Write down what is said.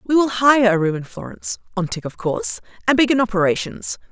We will hire a room in Florence, on tick of course, and begin operations.